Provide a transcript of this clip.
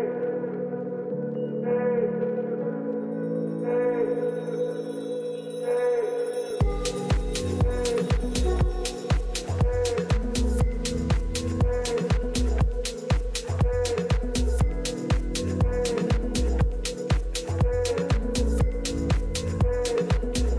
(no speech)